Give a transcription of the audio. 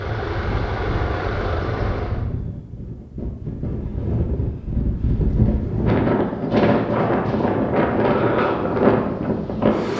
(no speech)